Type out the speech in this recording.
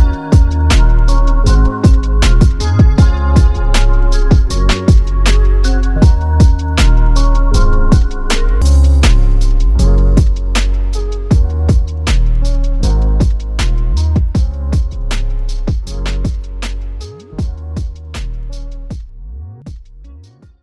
(no speech)